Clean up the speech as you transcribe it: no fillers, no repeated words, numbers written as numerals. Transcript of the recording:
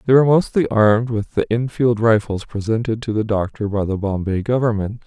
They were mostly armed with the Enfield rifles presented to the doctor by the Bombay government.